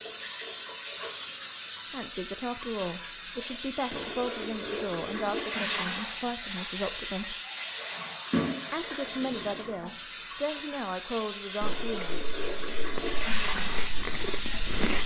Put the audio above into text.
Fancied that after all, it would be best to bolt against the door and ask permission in spite of Mrs. Octagon. As to get commended by the girl, don't you know I called with Aunt Julia?